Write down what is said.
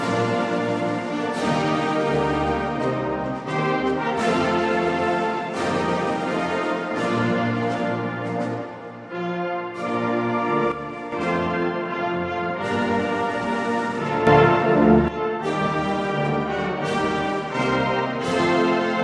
(no speech)